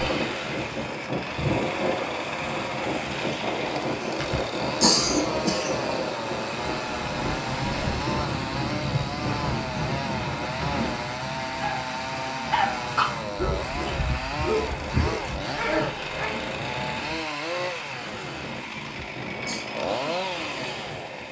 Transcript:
(no speech)